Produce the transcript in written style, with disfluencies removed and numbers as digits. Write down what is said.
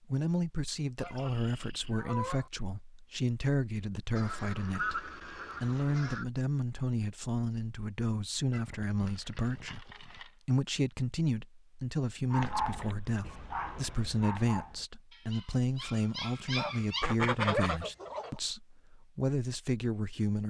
When Emily perceived that all her efforts were ineffectual, she interrogated the terrified Annette, and learned that Madame Montoni had fallen into a doze soon after Emily's departure, in which she had continued until a few minutes before her death. This person advanced, and the playing flame alternately appeared and vanished. Whether this figure were human